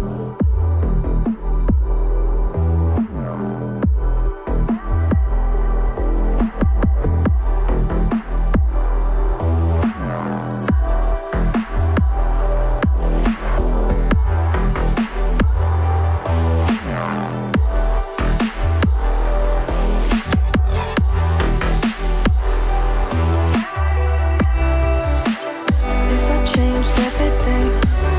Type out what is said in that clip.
Everything